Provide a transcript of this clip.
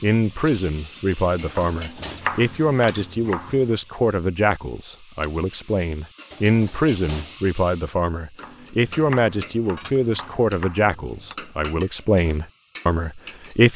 "In prison," replied the farmer. "If your majesty will clear this court of the jackals, I will explain." "In prison," replied the farmer. "If your majesty will clear this court of the jackals, I will explain." Farmer: "If